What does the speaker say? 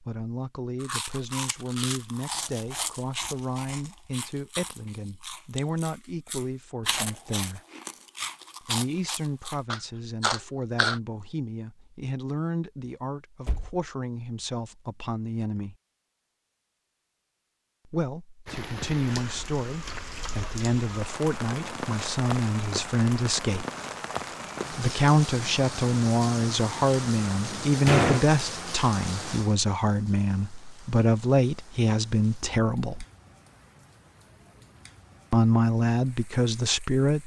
but unluckily the prisoners were moved next day across the Rhine into Ettlingen. They were not equally fortunate there. In the eastern provinces, and before that in Bohemia, he had learned the art of quartering himself upon the enemy. Well, to continue my story, at the end of a fortnight, my son and his friend escaped. The Count of Chateau Noir is a hard man. Even at the best time, he was a hard man. But of late, he has been terrible. On my lad, because the spirit